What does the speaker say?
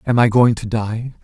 Am I going to die?